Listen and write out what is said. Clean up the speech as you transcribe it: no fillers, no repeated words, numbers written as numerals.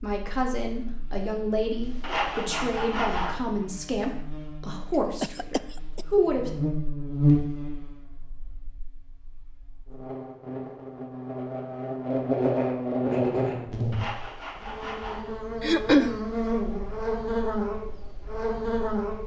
My cousin, a young lady, betrayed by a common scamp, a horse trader. Who would have...